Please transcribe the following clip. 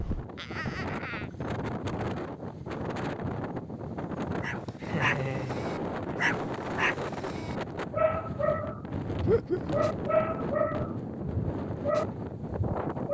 (no speech)